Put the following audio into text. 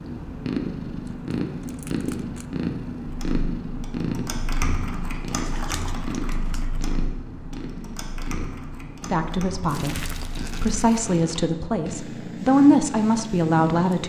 Back to his pocket, precisely as to the place, though in this I must be allowed latitude.